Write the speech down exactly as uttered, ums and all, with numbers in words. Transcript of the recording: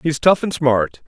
He's tough and smart.